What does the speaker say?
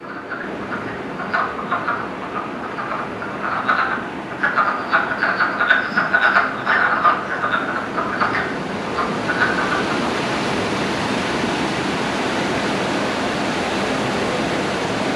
(no speech)